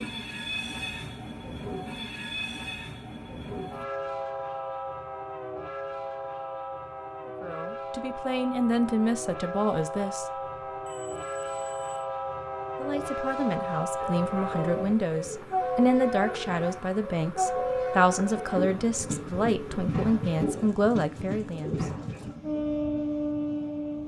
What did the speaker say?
To be playing and then to miss such a ball as this. The lights of Parliament House gleam from 100 windows, and in the dark shadows by the banks, thousands of colored discs of light twinkle and dance and glow like fairy lamps.